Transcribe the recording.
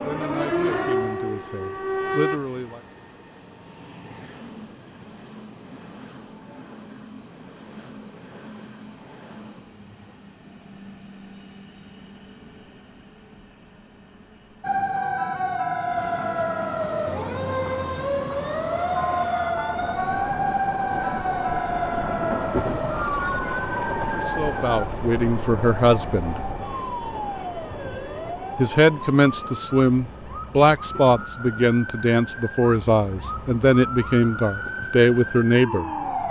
Then an idea came into his head, literally like... out, waiting for her husband. His head commenced to swim, black spots began to dance before his eyes, and then it became dark. Day with her neighbor.